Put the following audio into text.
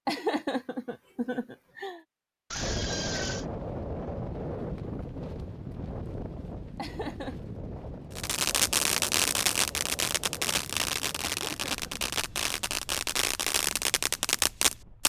(no speech)